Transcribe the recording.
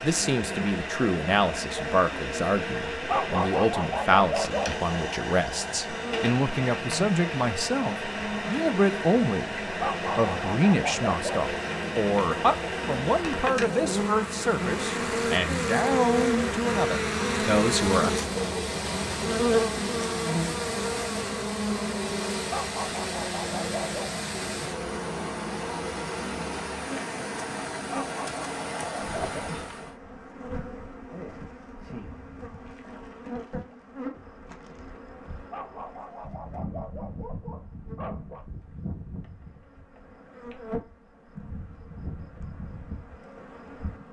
This seems to be the true analysis of Berkeley's argument, and the ultimate fallacy upon which it rests. In looking up the subject myself, I have read only of greenish nostalgia, or up from one part of this Earth's surface and down to another. Those who are